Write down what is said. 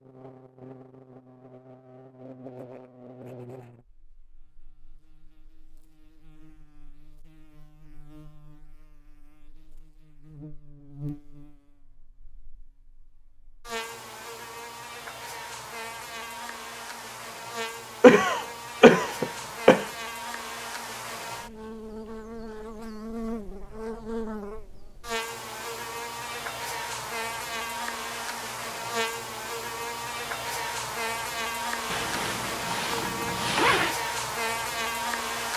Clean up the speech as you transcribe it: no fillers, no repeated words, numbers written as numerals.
(no speech)